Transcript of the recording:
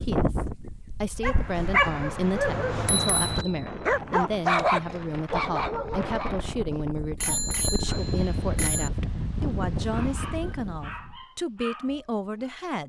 Keith, I stay at the Brandon Arms in the tent until after the marriage, and then you can have a room at the hall and capital shooting when we return, which will be in a fortnight after. What John is thinking of? To beat me over the head.